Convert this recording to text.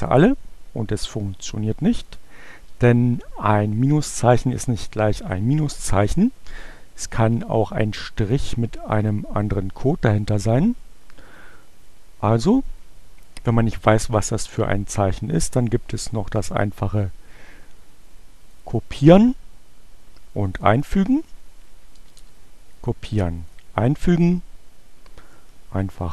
alle und es funktioniert nicht, denn ein Minuszeichen ist nicht gleich ein Minuszeichen. Es kann auch ein Strich mit einem anderen Code dahinter sein. Also, wenn man nicht weiß, was das für ein Zeichen ist, dann gibt es noch das einfache Kopieren und Einfügen. Kopieren, einfügen. Einfach